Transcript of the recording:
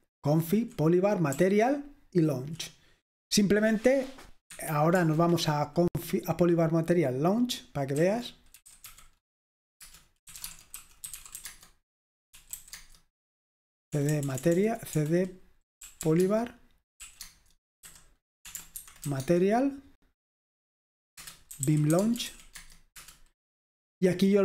Config, Polybar, Material y Launch. Simplemente ahora nos vamos a Polybar Material Launch para que veas. CD Polybar Material Beam Launch. Y aquí yo